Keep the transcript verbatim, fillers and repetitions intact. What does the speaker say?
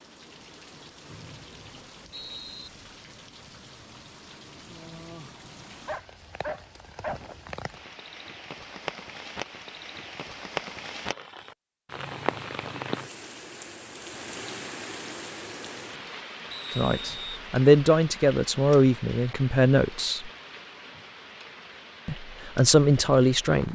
Uh, Tonight, and then dine together tomorrow evening and compare notes. And some entirely strange.